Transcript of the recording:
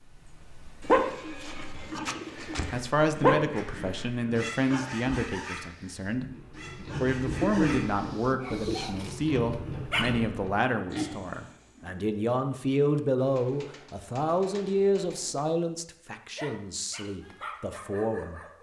As far as the medical profession and their friends the undertakers are concerned, for if the former did not work with additional zeal, many of the latter would starve. And in yon field below, 1,000 years of silenced factions sleep, the former